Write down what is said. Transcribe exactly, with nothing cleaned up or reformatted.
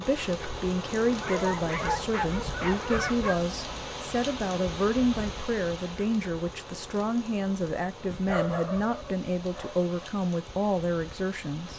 The bishop, being carried thither by his servants, weak as he was, set about averting by prayer the danger which the strong hands of active men had not been able to overcome with all their exertions.